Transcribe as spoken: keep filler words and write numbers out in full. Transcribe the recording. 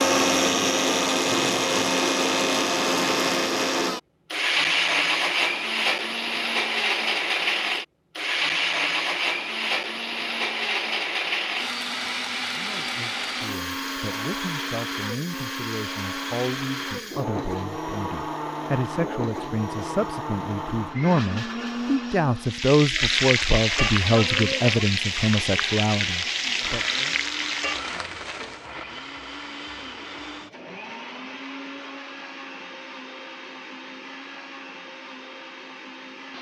That Rick himself, the main consideration is always the other boy's beauty. Had his sexual experiences subsequently proved normal, he doubts if those before twelve could be held to give evidence of homosexuality. But